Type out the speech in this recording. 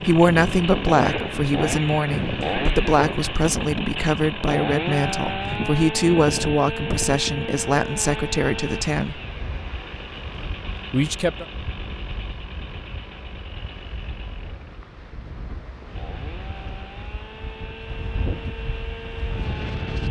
He wore nothing but black, for he was in mourning, but the black was presently to be covered by a red mantle, for he too was to walk in procession as Latin secretary to the 10. We each kept...